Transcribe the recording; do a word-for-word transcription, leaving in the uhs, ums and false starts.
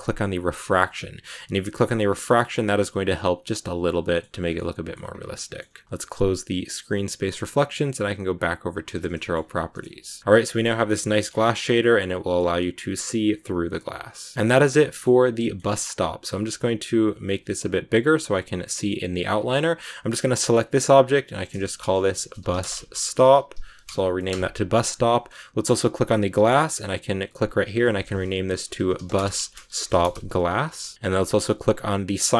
click on the refraction. And if you click on the refraction, that is going to help just a little bit to make it look a bit more realistic. Let's close the screen space reflections and I can go back over to the material properties. All right, so we now have this nice glass shader and it will allow you to see through the glass. And that is it for the bus stop. So I'm just going to make this a bit bigger so I can see in the outliner. I'm just going to select this object and I can just call this bus stop. So I'll rename that to bus stop. Let's also click on the glass and I can click right here and I can rename this to bus stop glass. And let's also click on the sign